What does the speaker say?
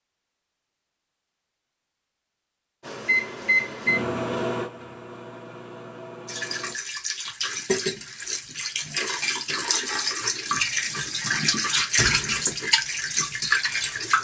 (no speech)